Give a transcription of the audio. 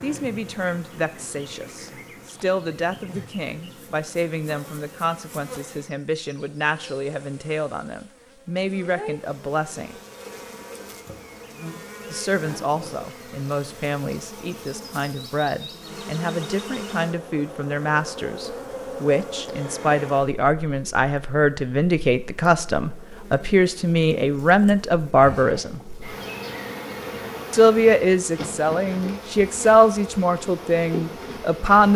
These may be termed vexatious. Still, the death of the king, by saving them from the consequences his ambition would naturally have entailed on them, may be reckoned a blessing. The servants also, in most families, eat this kind of bread, and have a different kind of food from their masters, which, in spite of all the arguments I have heard to vindicate the custom, appears to me a remnant of barbarism. Sylvia is excelling. She excels each mortal thing. Upon